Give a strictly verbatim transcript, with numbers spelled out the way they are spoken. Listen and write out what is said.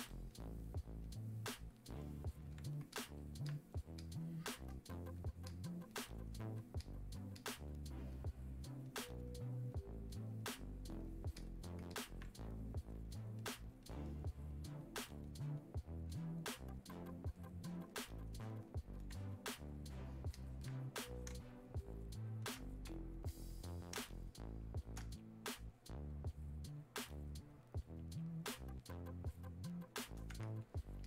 (no speech)